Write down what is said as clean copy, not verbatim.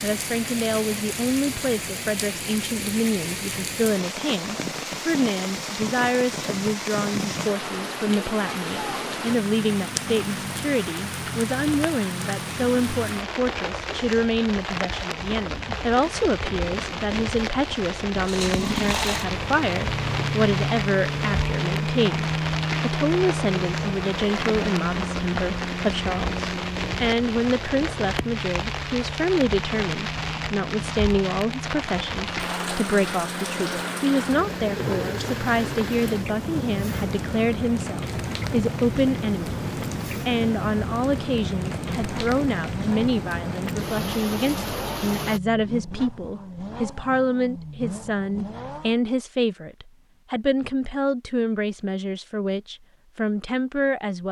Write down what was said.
and as Frankendale was the only place of Frederick's ancient dominions which was still in his hands, Ferdinand, desirous of withdrawing his forces from the Palatinate, and of leaving that state in security, was unwilling that so important a fortress should remain in the possession of the enemy. It also appears that his impetuous and domineering character had acquired, what is ever after maintained, a total ascendant over the gentle and modest temper of Charles. And when the prince left Madrid, he was firmly determined, notwithstanding all his professions, to break off the treaty. He was not, therefore, surprised to hear that Buckingham had declared himself his open enemy, and on all occasions had thrown out many violent reflections against him, as that of his people, his parliament, his son, and his favourite, had been compelled to embrace measures for which, from temper as well